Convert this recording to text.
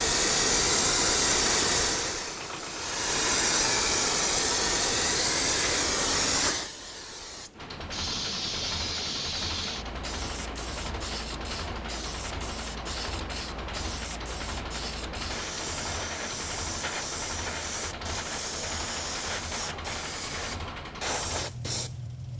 (no speech)